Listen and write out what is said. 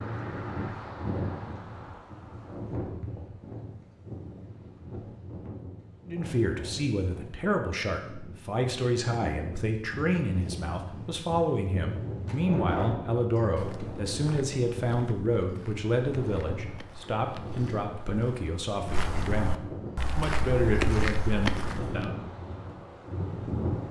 In fear to see whether the terrible shark, 5 stories high and with a train in his mouth, was following him. Meanwhile, Alidoro, as soon as he had found the road which led to the village, stopped and dropped Pinocchio softly to the ground. Much better if you had been